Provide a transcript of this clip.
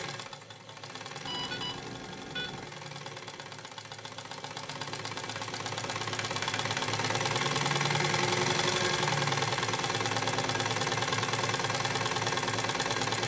(no speech)